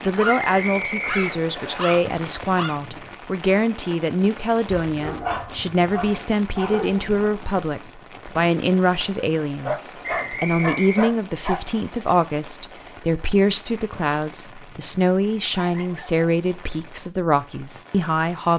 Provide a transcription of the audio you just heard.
The little Admiralty cruisers which lay at Esquimalt were guarantee that New Caledonia should never be stampeded into a republic by an inrush of aliens, and on the evening of the 15th of August there pierced through the clouds the snowy, shining, serrated peaks of the Rockies, the high